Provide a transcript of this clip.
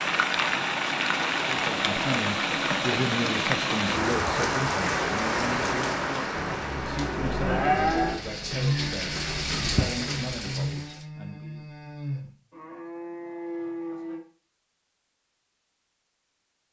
Então, eu vi no system below set internet, and I was wondering if you from somebody that terrible day, none of the bubbles, and